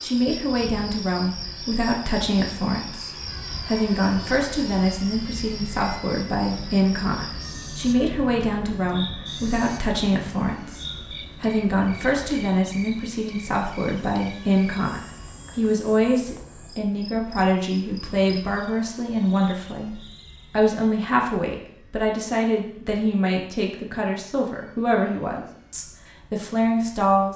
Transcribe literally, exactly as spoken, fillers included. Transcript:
She made her way down to Rome without touching at Florence, having gone first to Venice and then proceeding southward by Ancona. She made her way down to Rome without touching at Florence, having gone first to Venice and then proceeding southward by Ancona. He was always a Negro prodigy who played barbarously and wonderfully. I was only half awake, but I decided that he might take the cutter's silver, whoever he was. The flaring stalls,